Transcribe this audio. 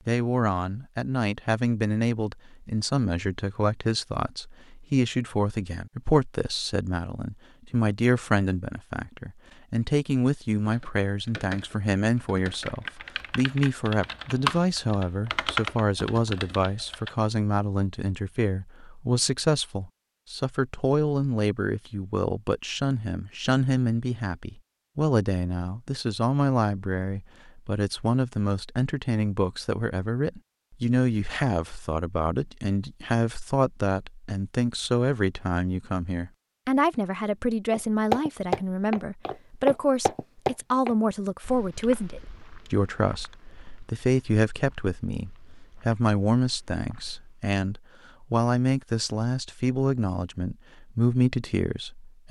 Day wore on. At night, having been enabled in some measure to collect his thoughts, he issued forth again. "Report this," said Madeline, "to my dear friend and benefactor, and taking with you my prayers and thanks for him and for yourself, leave me forever." The device, however, so far as it was a device for causing Madeline to interfere, was successful. Suffer toil and labor if you will, but shun him and be happy. Well a day now, this is all my library, but it's one of the most entertaining books that were ever written. You know you have thought about it, and have thought that, and think so every time you come here. And I've never had a pretty dress in my life that I can remember. But of course, it's all the more to look forward to, isn't it? Your trust, the faith you have kept with me, have my warmest thanks, and, while I make this last feeble acknowledgment, move me to tears.